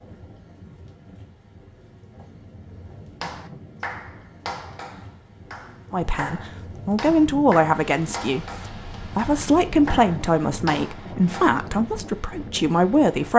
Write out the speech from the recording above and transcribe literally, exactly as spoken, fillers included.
My pen. I'll go into all I have against you. I have a slight complaint I must make. In fact, I must reproach you, my worthy friend.